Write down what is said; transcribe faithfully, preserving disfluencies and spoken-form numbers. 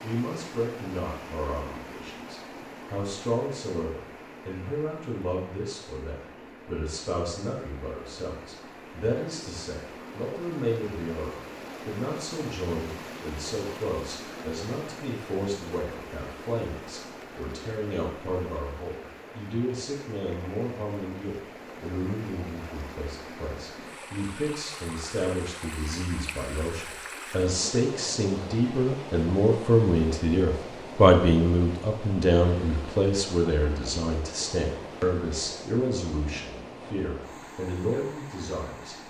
We must reckon not our obligations, how strong soever, and hereafter love this or that, but espouse nothing but ourselves. That is to say, let the remainder be our own, but not so joined and so close as not to be forced away without flames, or tearing out part of our whole. You do a sick man more harm than good, in removing him from place to place. You fix and establish the disease by motion, as stakes sink deeper and more firmly into the earth, by being moved up and down in the place where they are designed to stand. Nervous irresolution, fear, and inordinate desires